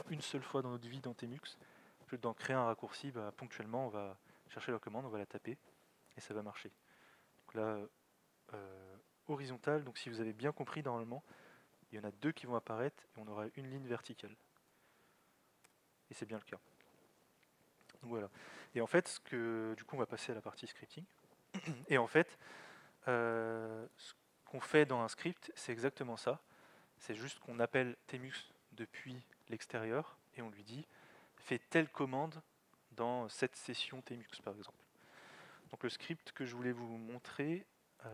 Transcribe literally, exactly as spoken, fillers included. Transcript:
une seule fois dans notre vie dans Tmux. Plutôt que d'en créer un raccourci, bah, ponctuellement on va chercher la commande, on va la taper et ça va marcher. Donc là, euh, horizontal, donc si vous avez bien compris, normalement, il y en a deux qui vont apparaître et on aura une ligne verticale. Et c'est bien le cas. Donc voilà. Et en fait, ce que, du coup, on va passer à la partie scripting. Et en fait, euh, ce qu'on fait dans un script, c'est exactement ça. C'est juste qu'on appelle Tmux depuis l'extérieur et on lui dit fais telle commande dans cette session Tmux, par exemple. Donc le script que je voulais vous montrer,